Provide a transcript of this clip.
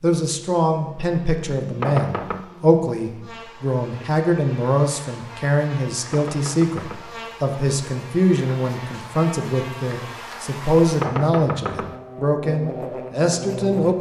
There's a strong pen picture of the man, Oakley, grown haggard and morose from carrying his guilty secret, of his confusion when confronted with the supposed knowledge of it. Broken, Esterton opened